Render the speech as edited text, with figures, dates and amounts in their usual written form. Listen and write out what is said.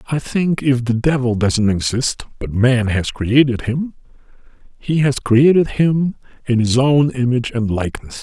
I think if the devil doesn't exist, but man has created him, he has created him in his own image and likeness.